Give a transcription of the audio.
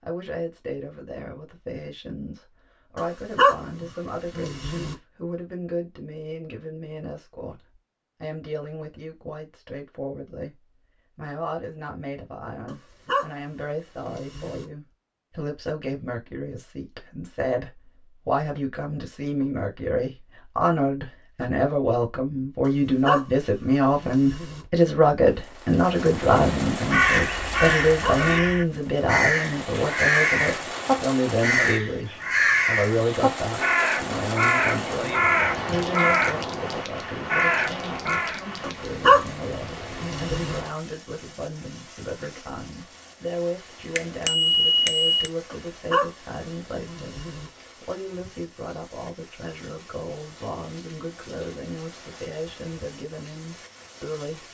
I wish I had stayed over there with the Phaeacians, or I could have gone to some other great chief who would have been good to me and given me an escort. I am dealing with you quite straightforwardly. My heart is not made of iron, and I am very sorry for you." Calypso gave Mercury a seat and said, "Why have you come to see me, Mercury? Honored and ever welcome, for you do not visit me often. It is rugged and not a good driving country, but it is by no means a bit island for what there is of it." "Tell me then, truly, have I really got back to my own country?" "There is no such difficulty, but a quaint and comforting isle, and it is surrounded with abundance of every kind. Therewith she went down into the cave to look at the sacred hiding places, while Ulysses brought up all the treasure of gold, bonds, and good clothing which the Phaeacians had given him. Truly